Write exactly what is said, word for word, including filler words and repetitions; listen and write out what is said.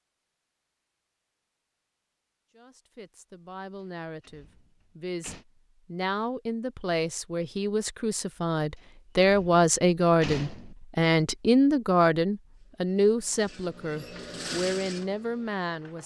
just fits the Bible narrative, viz. Now in the place where he was crucified there was a garden, and in the garden a new sepulchre, wherein never man was